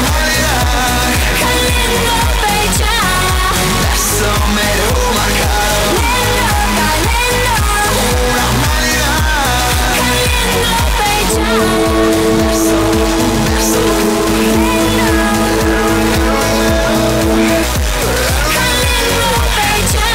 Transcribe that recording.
(no speech)